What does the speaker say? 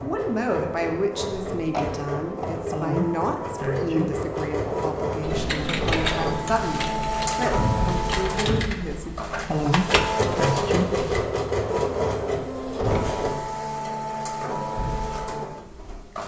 One mode by which this may be done is by not speaking disagreeable obligation on the child's sudden, but completely his. Hello? Question?